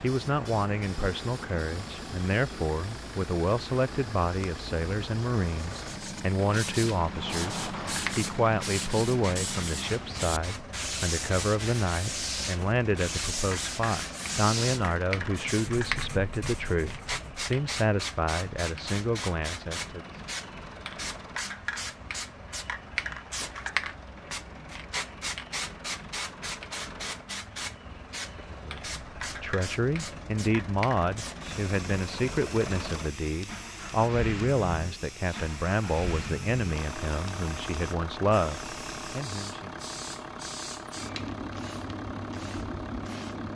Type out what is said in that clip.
He was not wanting in personal courage, and therefore, with a well-selected body of sailors and marines, and 1 or 2 officers, he quietly pulled away from the ship's side under cover of the night and landed at the proposed spot. Don Leonardo, who shrewdly suspected the truth, seemed satisfied at a single glance as to this. Treachery? Indeed, Maud, who had been a secret witness of the deed, already realized that Captain Bramble was the enemy of him whom she had once loved, and whom she